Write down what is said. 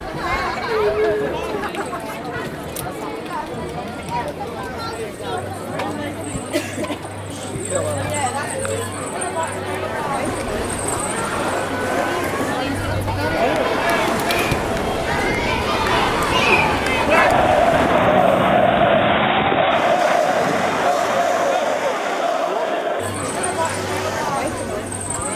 (no speech)